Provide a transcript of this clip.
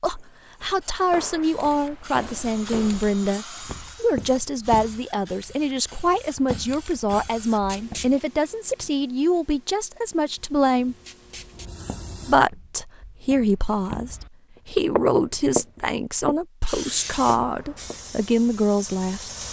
"Oh, how tiresome you are!" cried the sanguine Brenda. "You are just as bad as the others, and it is quite as much your fault as mine; and if it doesn't succeed, you will be just as much to blame." "But," here he paused, "he wrote his thanks on a postcard." Again the girls laughed.